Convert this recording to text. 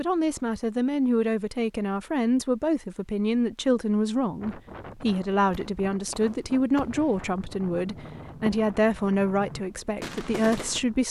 But on this matter the men who had overtaken our friends were both of opinion that Chiltern was wrong. He had allowed it to be understood that he would not draw Trumpeton Wood, and he had therefore no right to expect that the earths should be